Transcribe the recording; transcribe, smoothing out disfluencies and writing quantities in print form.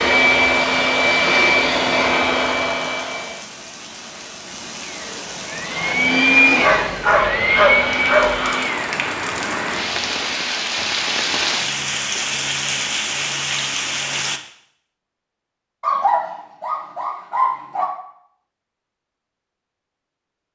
(no speech)